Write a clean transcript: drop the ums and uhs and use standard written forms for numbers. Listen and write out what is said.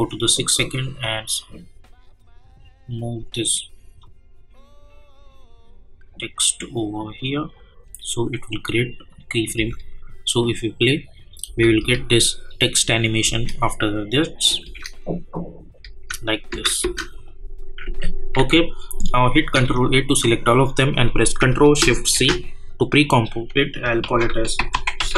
go to the 6 second and move this text over here, so it will create keyframe. So if we play, we will get this text animation after this, like this. Okay, now hit Ctrl A to select all of them and press Ctrl Shift C to pre-compose it. I'll call it as